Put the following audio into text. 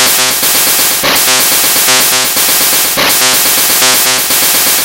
(no speech)